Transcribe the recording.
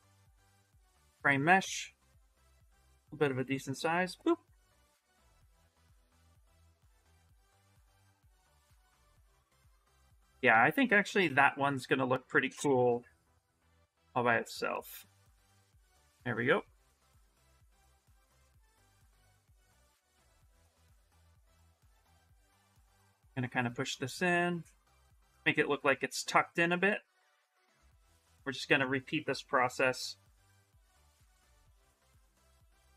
Frame mesh. A bit of a decent size. Boop. Yeah, I think actually that one's going to look pretty cool all by itself. There we go. Going to kind of push this in. Make it look like it's tucked in a bit. We're just going to repeat this process